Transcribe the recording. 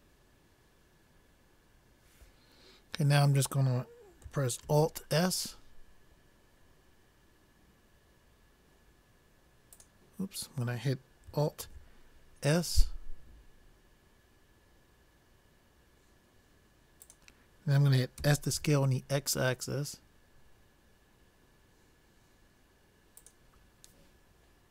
Okay, now I'm just going to press Alt-S. Oops, when I hit Alt-S, then I'm going to hit S to scale on the X-axis.